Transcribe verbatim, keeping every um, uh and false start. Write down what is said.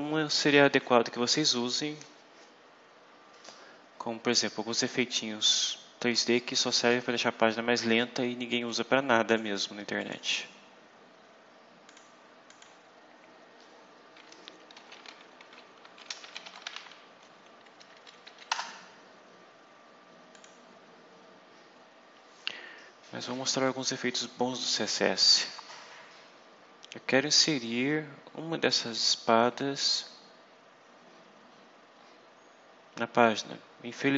Uma seria adequado que vocês usem, como por exemplo, alguns efeitinhos três D que só servem para deixar a página mais lenta e ninguém usa para nada mesmo na internet. Mas vou mostrar alguns efeitos bons do C S S. Eu quero inserir uma dessas espadas na página. Infelizmente,